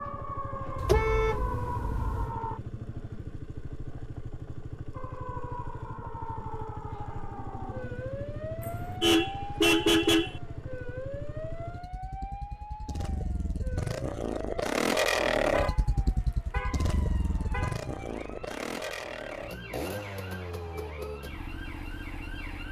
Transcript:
(no speech)